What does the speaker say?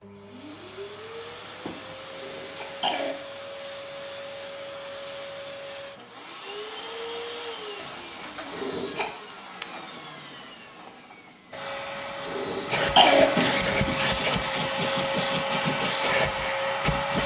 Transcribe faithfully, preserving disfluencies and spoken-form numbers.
(no speech)